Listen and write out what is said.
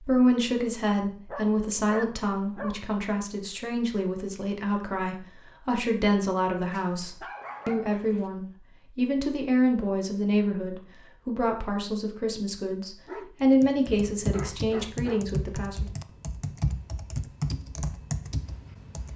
Berwin shook his head, and with a silent tongue, which contrasted strangely with his late outcry, ushered Denzil out of the house. To every one, even to the errand boys of the neighbourhood, who brought parcels of Christmas goods, and in many cases had exchanged greetings with the passers.